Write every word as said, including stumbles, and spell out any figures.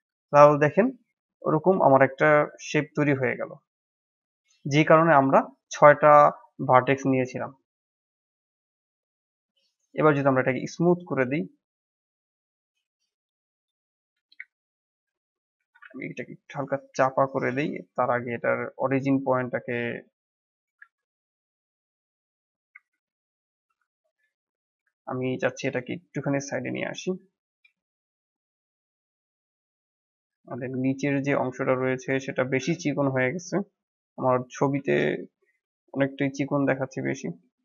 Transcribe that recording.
তাহলে দেখেন ওরকম আমার একটা শেপ তৈরি হয়ে গেল, যে কারণে আমরা ছয়টা ভার্টেক্স নিয়েছিলাম। এবার যদি আমরা এটাকে স্মুথ করে দিই, আমি এটাকে হালকা চাপা করে দিই, তার আগে এটার অরিজিন পয়েন্টটাকে আমি চাচ্ছি এটাকে একটুখানি সাইডে নিয়ে আসি। আমাদের নিচের যে অংশটা রয়েছে সেটা বেশি চিকন হয়ে গেছে, আমার ছবিতে অনেকটাই চিকন দেখাচ্ছে বেশি।